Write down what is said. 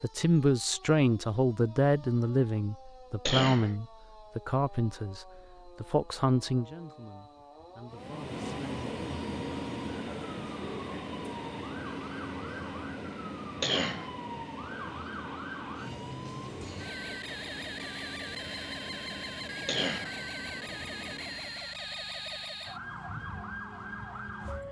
The timbers strain to hold the dead and the living, the ploughmen, the carpenters, the fox-hunting gentlemen, and the